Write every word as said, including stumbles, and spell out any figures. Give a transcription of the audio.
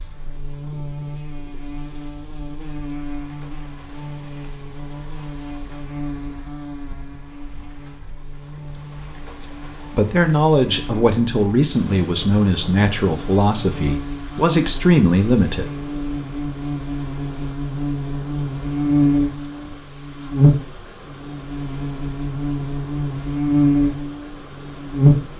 But their knowledge of what until recently was known as natural philosophy was extremely limited.